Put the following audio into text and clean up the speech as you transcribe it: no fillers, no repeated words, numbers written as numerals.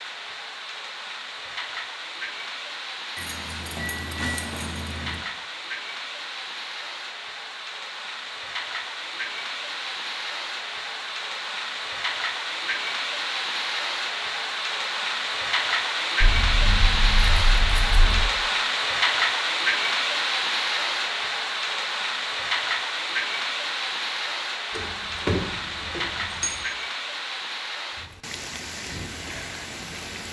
(no speech)